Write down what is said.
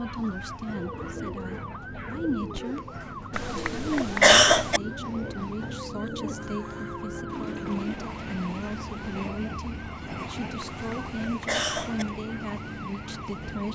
don't understand, said I. Why nature? Agent to reach such a state of physical, mental, and moral superiority should destroy him just when they had reached the threshold